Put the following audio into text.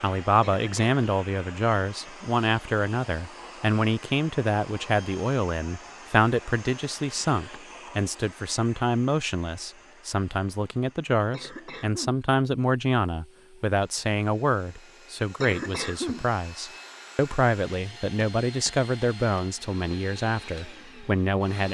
Ali Baba examined all the other jars, one after another, and when he came to that which had the oil in, found it prodigiously sunk, and stood for some time motionless, sometimes looking at the jars, and sometimes at Morgiana, without saying a word, so great was his surprise. So privately that nobody discovered their bones till many years after, when no one had